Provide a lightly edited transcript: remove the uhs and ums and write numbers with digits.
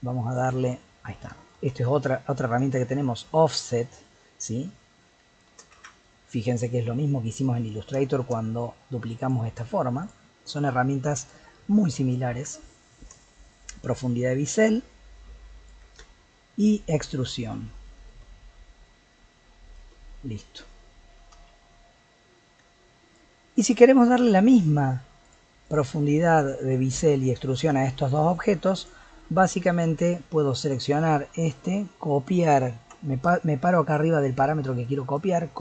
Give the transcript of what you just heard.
vamos a darle, ahí está. Esto es otra herramienta que tenemos, Offset, ¿sí? Fíjense que es lo mismo que hicimos en Illustrator cuando duplicamos esta forma. Son herramientas muy similares. Profundidad de bisel y extrusión. Listo. Y si queremos darle la misma profundidad de bisel y extrusión a estos dos objetos, básicamente puedo seleccionar este, copiar, me paro acá arriba del parámetro que quiero copiar,